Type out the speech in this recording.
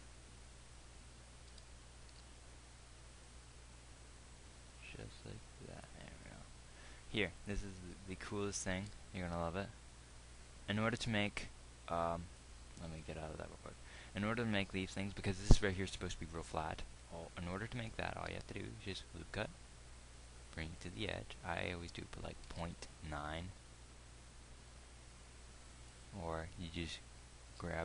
Just like that. There we go. Here, this is the coolest thing. You're gonna love it. In order to make, let me get out of that real quick. In order to make these things, because this right here is supposed to be real flat, in order to make that, all you have to do is just loop cut, bring it to the edge. I always do put like 0.9, or you just grab